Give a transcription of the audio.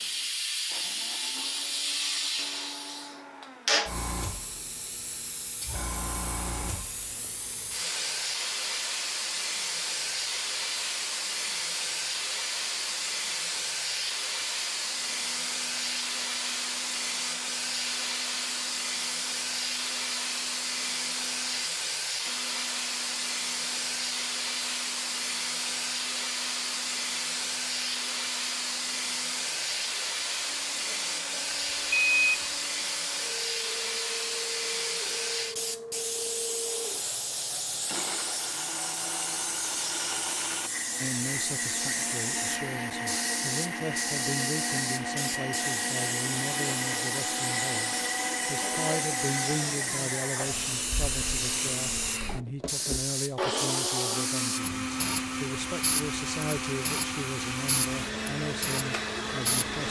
No satisfactory assurances. His interests had been weakened in some places by the remodelling of the western bay. His pride had been wounded by the elevation of travel to the chair, and he took an early opportunity of revenging himself. The respectable society of which he was a member, Anna Sim, as impressed